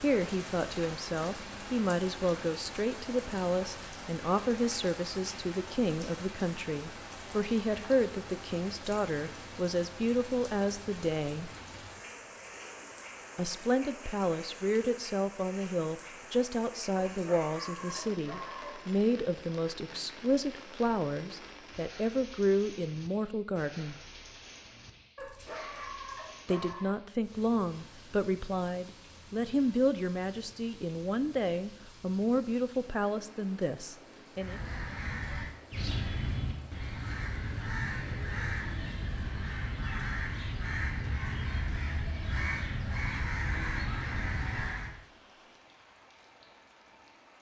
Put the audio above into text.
Here, he thought to himself, he might as well go straight to the palace and offer his services to the king of the country, for he had heard that the king's daughter was as beautiful as the day. A splendid palace reared itself on the hill just outside the walls of the city, made of the most exquisite flowers that ever grew in mortal garden. They did not think long, but replied, "Let him build, your Majesty, in one day a more beautiful palace than this, and